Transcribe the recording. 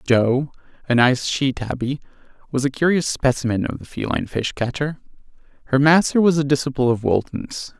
Joe, a nice she-tabby, was a curious specimen of the feline fish catcher. Her master was a disciple of Walton's,